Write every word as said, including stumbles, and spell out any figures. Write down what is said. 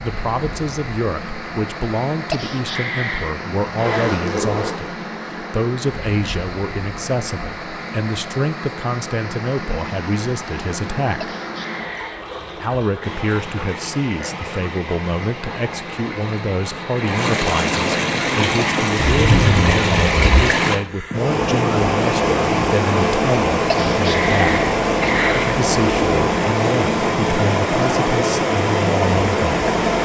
The provinces of Europe, which belonged to the Eastern Emperor, were already exhausted. Those of Asia were inaccessible, and the strength of Constantinople had resisted his attack. Alaric appears to have seized the favorable moment to execute one of those hardy enterprises in which the abilities of man are displayed with more genuine luster than in the tumult of the heat of battle. The seashore, on the left, between the precipice and the wall on the right,